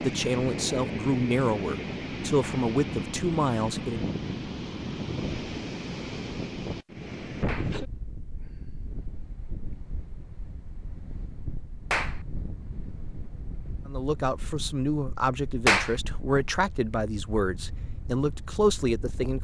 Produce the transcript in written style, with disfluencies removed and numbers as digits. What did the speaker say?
The channel itself grew narrower, till from a width of 2 miles it on the lookout for some new object of interest, were attracted by these words and looked closely at the thing in